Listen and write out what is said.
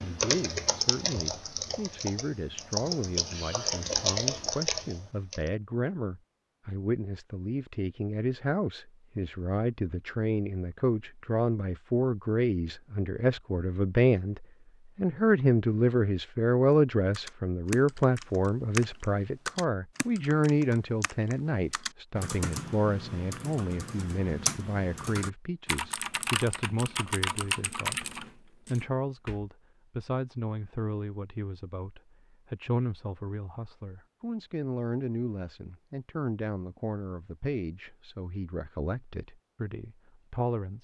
Indeed, certainly. He favored as strongly of life as Tom's question of bad grammar. I witnessed the leave-taking at his house, his ride to the train in the coach drawn by 4 greys under escort of a band, and heard him deliver his farewell address from the rear platform of his private car. We journeyed until 10 at night, stopping at Florissant only a few minutes to buy a crate of peaches. He jested most agreeably, they thought. And Charles Gould, besides knowing thoroughly what he was about, had shown himself a real hustler. Coonskin learned a new lesson, and turned down the corner of the page so he'd recollect it. Tolerance